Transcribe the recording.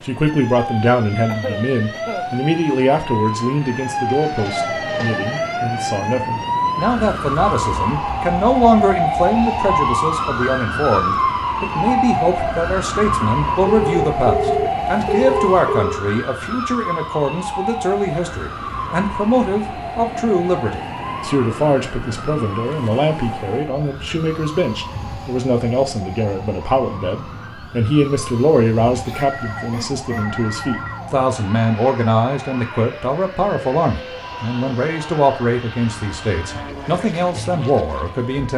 She quickly brought them down and handed them in, and immediately afterwards leaned against the doorpost, knitting, and saw nothing. Now that fanaticism can no longer inflame the prejudices of the uninformed, it may be hoped that our statesmen will review the past, and give to our country a future in accordance with its early history, and promotive of true liberty. Sieur Defarge put this provender and the lamp he carried on the shoemaker's bench. There was nothing else in the garret but a pallet bed, and he and Mr. Lorry roused the captive and assisted him to his feet. 1,000 men organized and equipped are a powerful army, and when raised to operate against these states, nothing else than war could be intended.